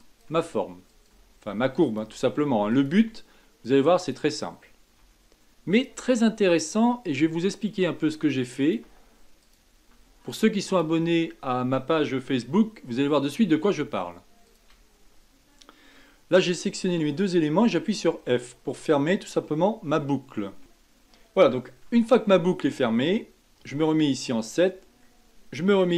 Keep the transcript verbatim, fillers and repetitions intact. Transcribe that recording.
ma forme, enfin ma courbe, hein, tout simplement. Le but, vous allez voir, c'est très simple. Mais très intéressant, et je vais vous expliquer un peu ce que j'ai fait. Pour ceux qui sont abonnés à ma page Facebook, vous allez voir de suite de quoi je parle. Là, j'ai sélectionné mes deux éléments et j'appuie sur F pour fermer tout simplement ma boucle. Voilà, donc une fois que ma boucle est fermée, je me remets ici en sept, je me remets